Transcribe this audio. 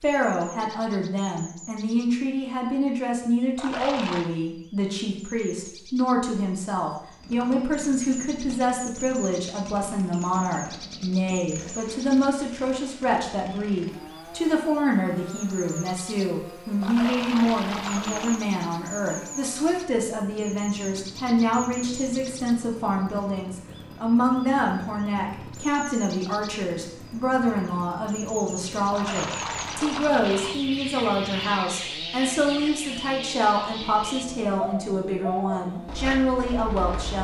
Pharaoh had uttered them, and the entreaty had been addressed neither to old Rui, the chief priest, nor to himself, the only persons who could possess the privilege of blessing the monarch, nay, but to the most atrocious wretch that breathed, to the foreigner, the Hebrew, Mesu, whom he hated more than any other man on earth. The swiftest of the avengers had now reached his extensive farm buildings, among them Hornek, captain of the archers, brother-in-law of the old astrologer. He grows, he needs a larger house, and so leaves the tight shell and pops his tail into a bigger one, generally a whelk shell.